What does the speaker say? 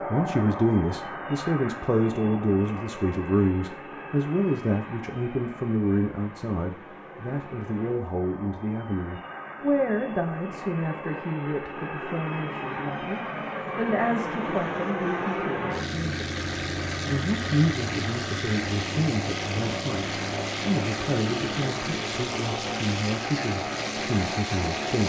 While she was doing this, the servants closed all the doors of the suite of rooms, as well as that which opened from the room outside, that into the well-hole into the avenue. Ware died soon after he writ the before-mentioned letter, and as to Fletcher, we continue musically. As much music as necessary to attain such a high height, she had declared, had become a pet secret in her kitchen, to Miss Nichola's shame.